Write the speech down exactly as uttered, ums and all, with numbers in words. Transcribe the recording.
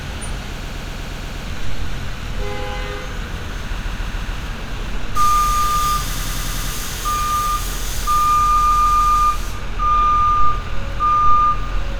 (no speech)